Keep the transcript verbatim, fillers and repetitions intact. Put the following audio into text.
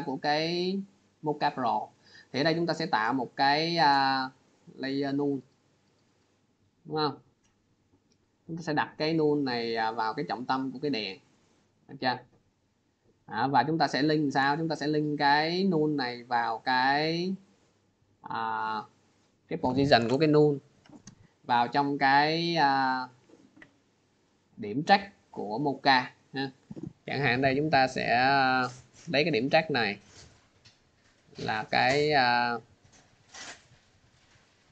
của cái Mocap Pro. Thì ở đây chúng ta sẽ tạo một cái uh, layer null, đúng không? Chúng ta sẽ đặt cái null này vào cái trọng tâm của cái đèn, được chưa? À, và chúng ta sẽ link sao? Chúng ta sẽ link cái null này vào cái uh, cái position của cái null vào trong cái uh, điểm track của Mocha ha. Chẳng hạn đây chúng ta sẽ lấy cái điểm track này là cái uh,